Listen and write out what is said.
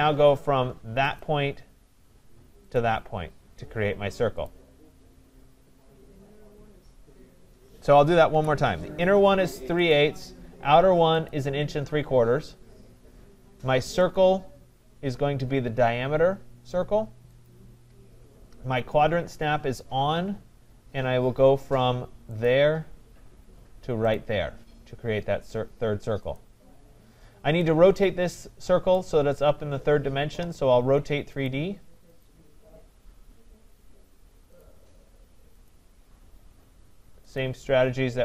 now go from that point to that point to create my circle. So I'll do that one more time. The inner one is 3/8, outer one is 1 3/4 inches. My circle is going to be the diameter circle. My quadrant snap is on, and I will go from there to right there to create that third circle. I need to rotate this circle so that it's up in the third dimension, so I'll rotate 3D. Same strategies that